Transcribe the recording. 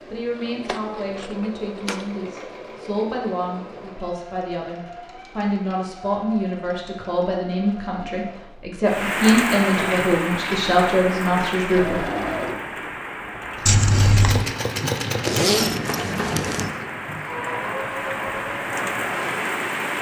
but he remains halfway between the two communities, sold by the one, repulsed by the other, finding not a spot in the universe to call by the name of country, except the faint image of a home which the shelter of his master's roof.